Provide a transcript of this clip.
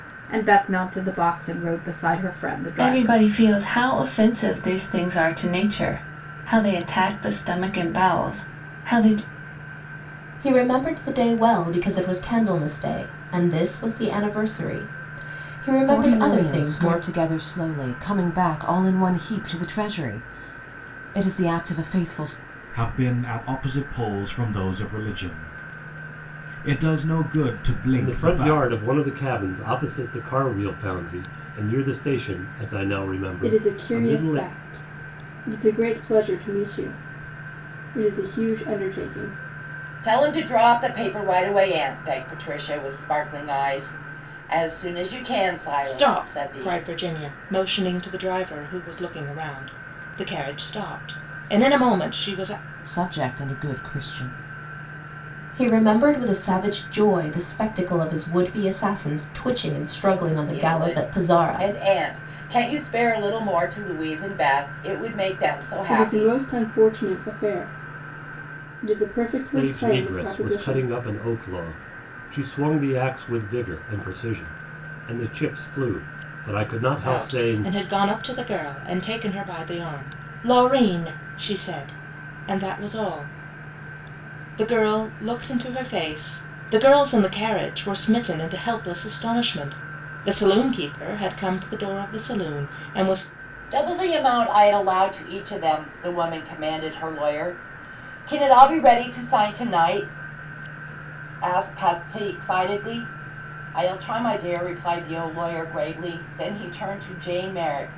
And Beth mounted the box and rode beside her friend, the driver. Everybody feels how offensive these things are to nature, how they attack the stomach and bowels, how they... He remembered the day well because it was Candlemas Day, and this was the anniversary. He remembered other things scraped together slowly, coming back all in one heap to the treasury. It is the act of a faithful... have been at opposite poles from those of religion. It does no good to blink. In the front yard of one of the cabins opposite the car wheel foundry and near the station, as I now remember. It is a curious fact. It is a great pleasure to meet you. It is a huge undertaking. Tell him to draw up the paper right away, Aunt, begged Patricia with sparkling eyes. As soon as you can, Silas, Stop, said cried Virginia, motioning to the driver who was looking around. The carriage stopped, and in a moment she was a subject and a good Christian. He remembered with a savage joy the spectacle of his would-be assassins twitching and struggling on the gallows at Pizarra. And Aunt, can't you spare a little more to Louise and Beth? It would make them so happy. It is a most unfortunate affair. It is a perfectly plain proposition. Was cutting up an oak log. She swung the axe with vigor and precision, and the chips flew, but I could not help saying... And had gone up to the girl and taken her by the arm. "Laurine," she said, and that was all. The girl looked into her face. The girls in the carriage were smitten into helpless astonishment. The saloon-keeper had come to the door of the saloon and was... "Double the amount I had allowed to each of them," the woman commanded her lawyer. "Can it all be ready to sign tonight?" asked Patsy excitedly. "I'll try, my dear," replied the old lawyer gravely. Then he turned to Jane Merrick.